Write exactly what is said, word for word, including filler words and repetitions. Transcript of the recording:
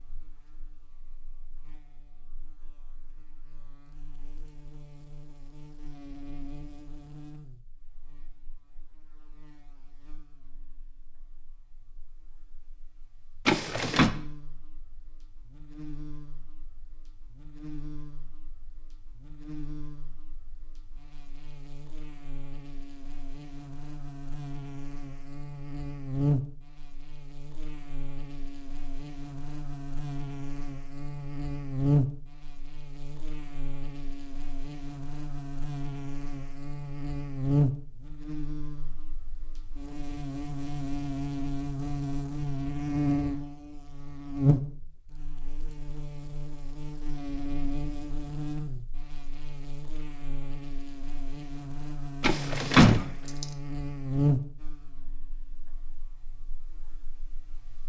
(no speech)